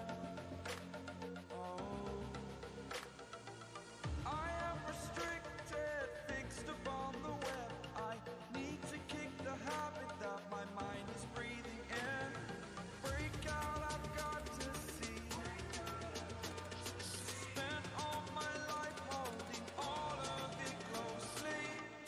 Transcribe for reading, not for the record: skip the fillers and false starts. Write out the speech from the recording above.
I am restricted, fixed upon the web. I need to kick the habit that my mind is breathing in. Break out, I've got to see. Spent all my life holding all of it closely.